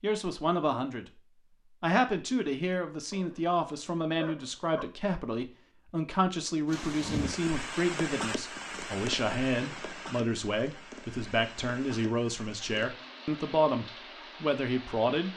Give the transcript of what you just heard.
Yours was one of 100. I happened, too, to hear of the scene at the office from a man who described it capitally, unconsciously reproducing the scene with great vividness. I wish I had, mutters Wegg, with his back turned as he rose from his chair. At the bottom, whether he prodded